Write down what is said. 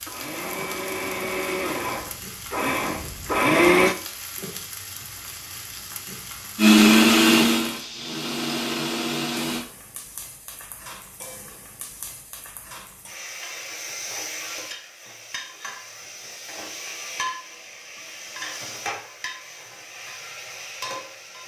(no speech)